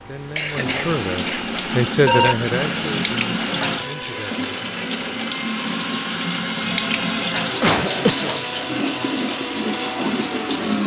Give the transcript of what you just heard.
Then men went further. They said that I had actually been into that.